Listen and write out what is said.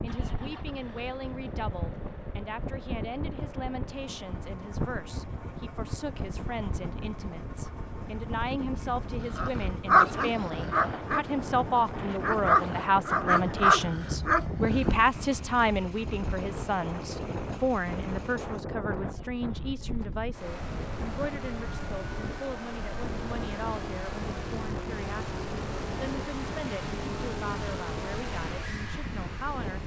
and his weeping and wailing redoubled. And after he had ended his lamentations and his verse, he forsook his friends and intimates, and denying himself to his women and his family, cut himself off from the world in the house of lamentations, where he passed his time in weeping for his sons. Foreign, and the purse was covered with strange Eastern devices, embroidered in rich silks, and full of money that wasn't money at all here, only foreign curiosity. Then we couldn't spend it, and people would bother about where we got it, and you should know how on earth